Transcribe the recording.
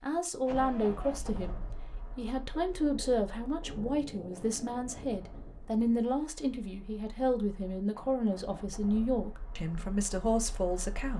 As Orlando crossed to him, he had time to observe how much whiter was this man's head than in the last interview he had held with him in the coroner's office in New York. From Mr. Horsfall's account.